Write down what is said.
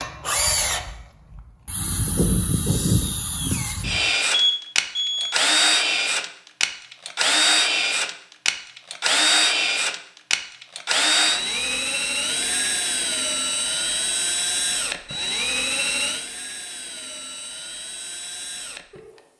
(no speech)